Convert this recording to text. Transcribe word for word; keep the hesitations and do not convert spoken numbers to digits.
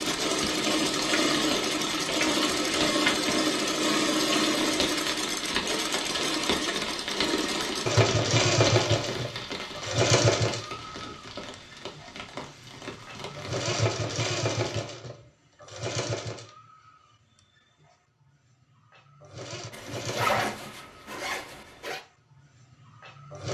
(no speech)